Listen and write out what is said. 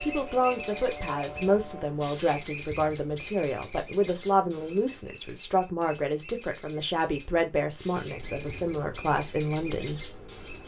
People thronged the footpaths, most of them well-dressed as regarded the material, but with a slovenly looseness which struck Margaret as different from the shabby threadbare smartness of a similar class in London.